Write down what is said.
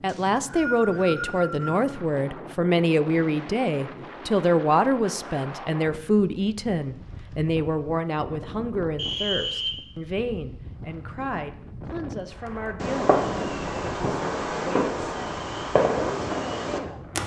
At last they rode away toward the northward for many a weary day, till their water was spent and their food eaten, and they were worn out with hunger and thirst in vain, and cried, "Cleanse us from our guilt."